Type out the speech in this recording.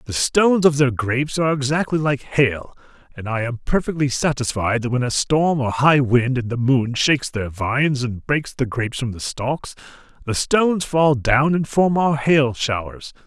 The stones of their grapes are exactly like hail, and I am perfectly satisfied that when a storm or high wind and the moon shakes their vines and breaks the grapes from the stalks, the stones fall down and form our hail showers.